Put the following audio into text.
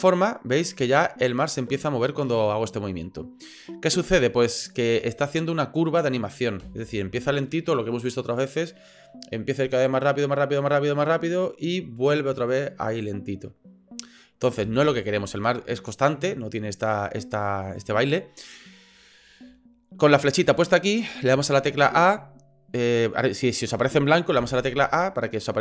forma, veis que ya el mar se empieza a mover cuando hago este movimiento. ¿Qué sucede? Pues que está haciendo una curva de animación. Es decir, empieza lentito, lo que hemos visto otras veces. Empieza a ir cada vez más rápido, más rápido, más rápido, más rápido. Y vuelve otra vez ahí lentito. Entonces, no es lo que queremos. El mar es constante, no tiene este baile. Con la flechita puesta aquí, le damos a la tecla A. Si os aparece en blanco, le damos a la tecla A para que os aparezca